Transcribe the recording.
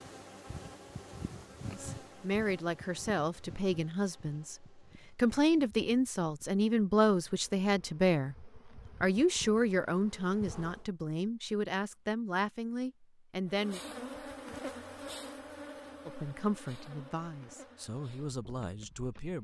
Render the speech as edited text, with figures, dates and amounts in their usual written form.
married like herself to pagan husbands, complained of the insults and even blows which they had to bear. "Are you sure your own tongue is not to blame?" she would ask them laughingly, and then help and comfort and advise. So he was obliged to appear